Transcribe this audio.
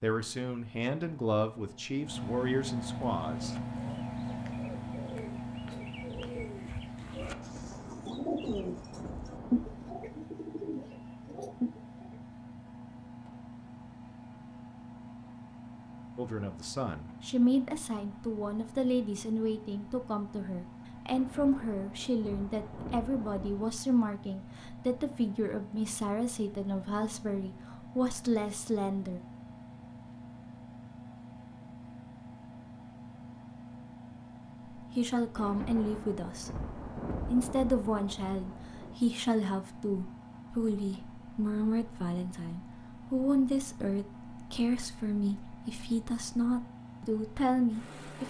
They were soon hand in glove with chiefs, warriors, and squaws. Children of the sun. She made a sign to one of the ladies-in-waiting to come to her, and from her she learned that everybody was remarking that the figure of Miss Sarah Satan of Halsbury was less slender. He shall come and live with us. Instead of one child, he shall have 2. Truly, murmured Valentine, who on this earth cares for me if he does not? Do tell me, if